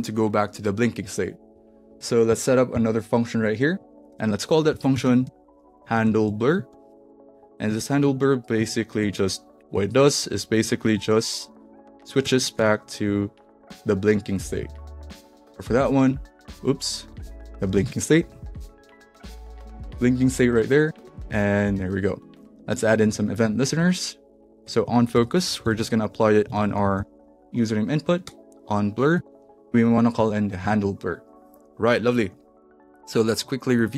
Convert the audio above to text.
to go back to the blinking state. So let's set up another function right here, and let's call that function handle blur. And this handle blur basically just, what it does is basically just switches back to the blinking state. For that one, oops, the blinking state right there, and there we go. Let's add in some event listeners. So on focus, we're just gonna apply it on our username input. On blur, we want to call in the handle blur. Right, lovely. So let's quickly review.